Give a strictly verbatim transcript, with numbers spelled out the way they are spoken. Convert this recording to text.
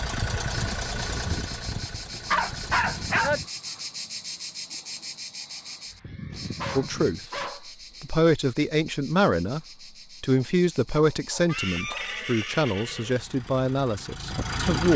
Or truth, the poet of the Ancient Mariner, to infuse the poetic sentiment through channels suggested by analysis. St.